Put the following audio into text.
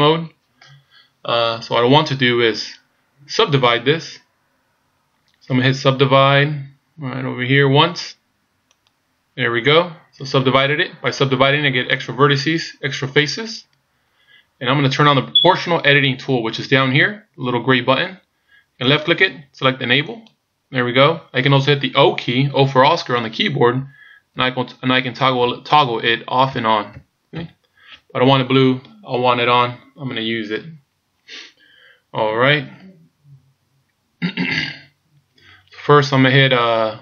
mode. So what I want to do is subdivide this. So I'm going to hit subdivide right over here once. There we go. So subdivided it. By subdividing, I get extra vertices, extra faces. And I'm going to turn on the proportional editing tool, which is down here, the little gray button. And left click it, select enable. There we go. I can also hit the O key, O for Oscar, on the keyboard, and I can toggle it off and on. Okay? But I want it blue, I want it on, I'm going to use it. Alright. First I'm going to hit